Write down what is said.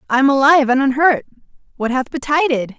I'm alive and unhurt. What hath betided?